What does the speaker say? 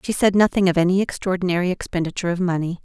She said nothing of any extraordinary expenditure of money.